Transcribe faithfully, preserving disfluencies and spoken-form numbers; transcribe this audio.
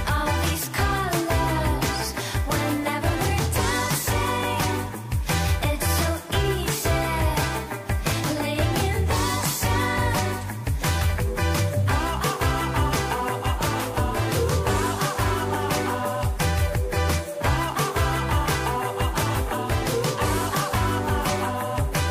(no speech)